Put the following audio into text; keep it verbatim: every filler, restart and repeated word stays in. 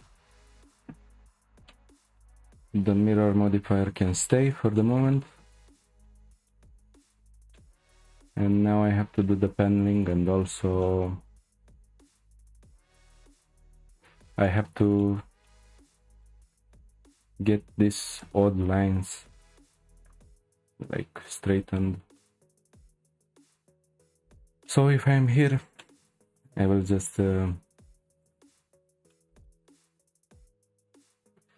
The mirror modifier can stay for the moment. And now I have to do the paneling, and also I have to get these odd lines like straightened. So if I'm here, I will just uh,